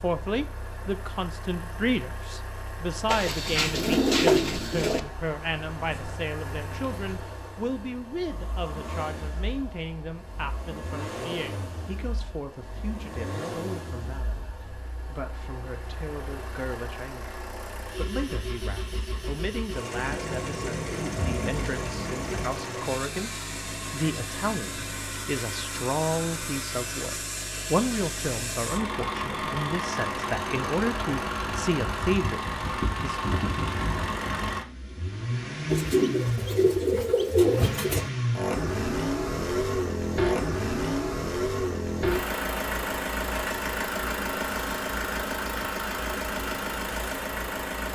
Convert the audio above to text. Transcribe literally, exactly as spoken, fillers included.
Fourthly, the constant breeders. Besides the gain of eight shillings sterling per annum by the sale of their children, will be rid of the charge of maintaining them after the first year. He goes forth a fugitive not only from Madame, but from her terrible girlish anger. But later he writes, omitting the last episode, the entrance into the House of Corrigan, The Italian is a strong piece of work. One-reel films are unfortunate in this sense that in order to see a favorite